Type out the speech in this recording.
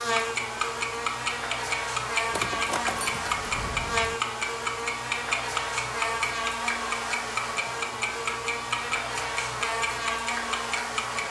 (no speech)